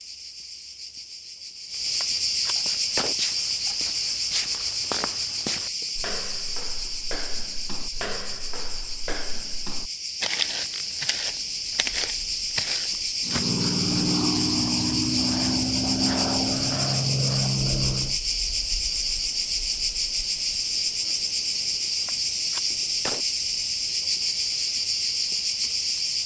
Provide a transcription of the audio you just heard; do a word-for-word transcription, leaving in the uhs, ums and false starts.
(no speech)